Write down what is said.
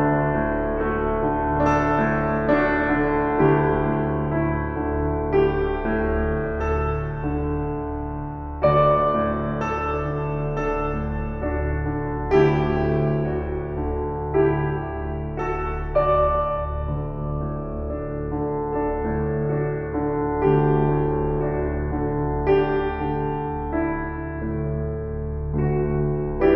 (no speech)